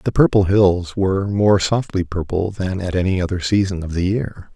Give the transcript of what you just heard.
The purple hills were more softly purple than at any other season of the year.